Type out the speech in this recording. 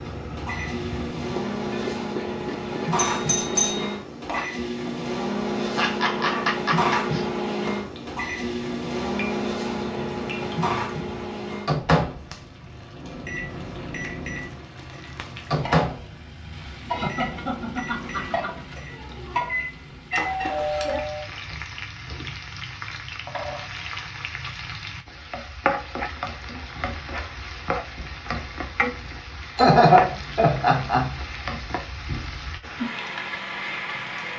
(no speech)